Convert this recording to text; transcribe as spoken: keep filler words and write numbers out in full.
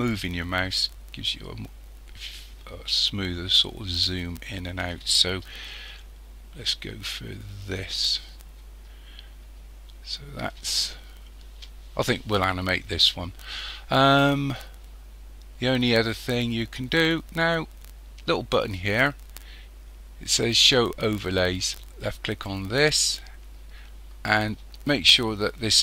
moving your mouse gives you a, a smoother sort of zoom in and out. So let's go for this. So that's, I think we'll animate this one. Um, the only other thing you can do now, little button here, it says show overlays. Left click on this and make sure that this